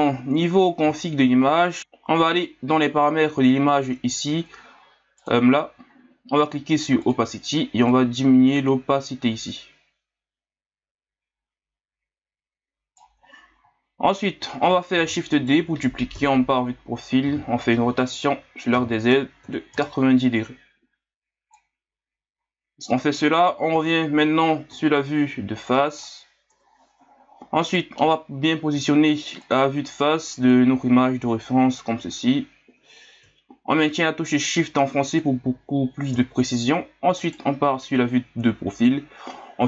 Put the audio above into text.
Niveau config de l'image, on va aller dans les paramètres de l'image ici. Là, on va cliquer sur opacity et on va diminuer l'opacité ici. Ensuite, on va faire Shift D pour dupliquer en barre vue de profil. On fait une rotation sur l'arc des ailes de 90 degrés. On fait cela, on revient maintenant sur la vue de face. Ensuite, on va bien positionner la vue de face de notre image de référence comme ceci. On maintient la touche Shift enfoncée pour beaucoup plus de précision. Ensuite, on part sur la vue de profil.